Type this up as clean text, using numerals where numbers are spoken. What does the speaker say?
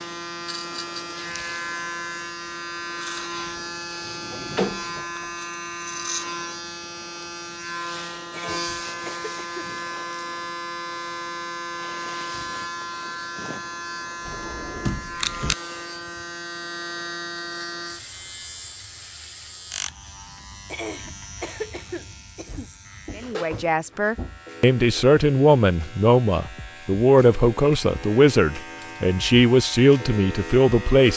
Anyway, Jasper named a certain woman, Noma, the ward of Hokosa, the wizard, and she was sealed to me to fill the place